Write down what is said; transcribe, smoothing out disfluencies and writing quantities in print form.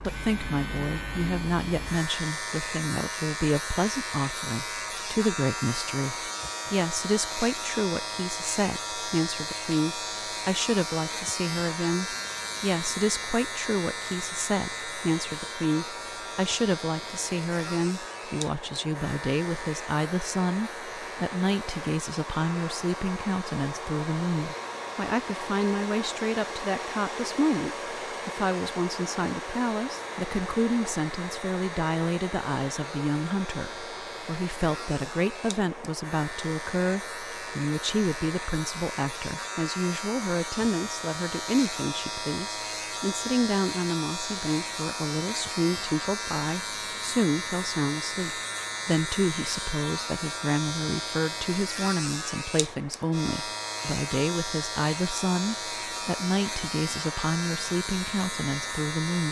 But think, my boy, you have not yet mentioned the thing that will be a pleasant offering to the great mystery. Yes, it is quite true what Kisa said, answered the queen. I should have liked to see her again. Yes, it is quite true what Kisa said, answered the queen. I should have liked to see her again. He watches you by day with his eye the sun. At night he gazes upon your sleeping countenance through the moon. Why, I could find my way straight up to that cot this moment, if I was once inside the palace. The concluding sentence fairly dilated the eyes of the young hunter, for he felt that a great event was about to occur, in which he would be the principal actor. As usual, her attendants let her do anything she pleased, and sitting down on the mossy bank where a little stream tinkled by, soon fell sound asleep. Then, too, he supposed that his grandmother referred to his ornaments and playthings only. By day with his eye the sun, at night he gazes upon your sleeping countenance through the moon.